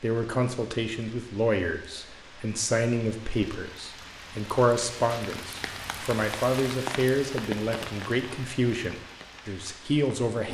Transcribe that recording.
There were consultations with lawyers, and signing of papers, and correspondence, for my father's affairs had been left in great confusion, his heels over